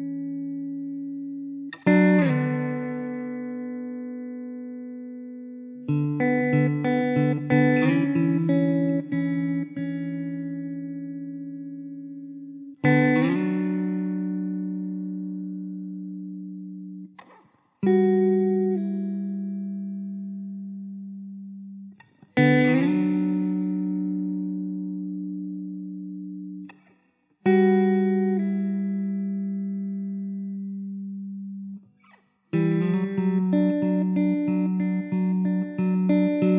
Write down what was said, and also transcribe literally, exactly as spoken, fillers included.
(no speech)